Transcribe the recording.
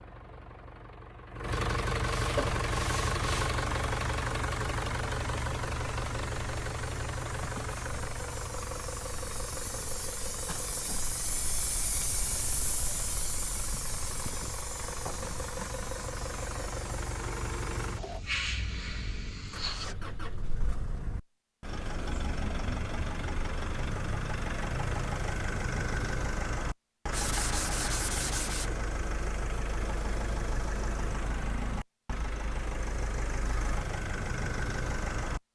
(no speech)